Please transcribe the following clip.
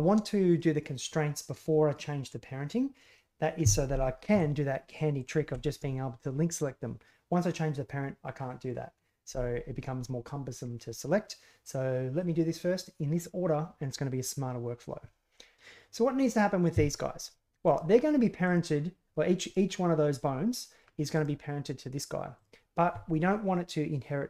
I want to do the constraints before I change the parenting. That is so that I can do that handy trick of just being able to link select them. Once I change the parent, I can't do that. So it becomes more cumbersome to select. So let me do this first in this order, and it's going to be a smarter workflow. So what needs to happen with these guys? Well, they're going to be parented, or each one of those bones is going to be parented to this guy, but we don't want it to inherit